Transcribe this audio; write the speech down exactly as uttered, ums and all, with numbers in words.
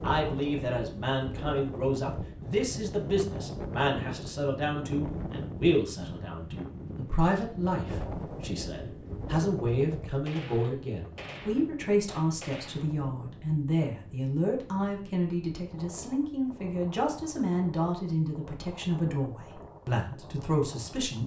I believe that as mankind grows up, this is the business man has to settle down to and will settle down to. The private life, she said, has a way of coming aboard again. We retraced our steps to the yard, and there the alert eye of Kennedy detected a slinking figure just as a man darted into the protection of a doorway. Bland, to throw suspicion